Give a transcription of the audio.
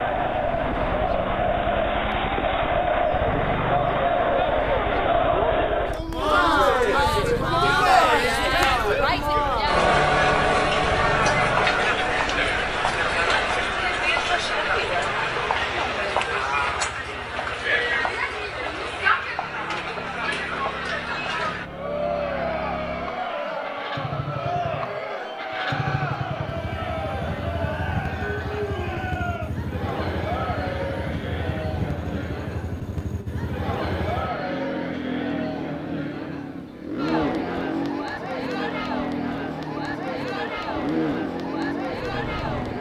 (no speech)